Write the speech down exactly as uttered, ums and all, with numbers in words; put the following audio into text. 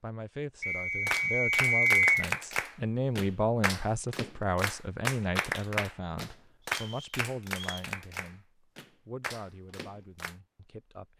By my faith, said Arthur, there are two marvellous knights, and namely Balin passeth of prowess of any knight that ever I found, for much beholden am I unto him. Would God he would abide with me, and kept up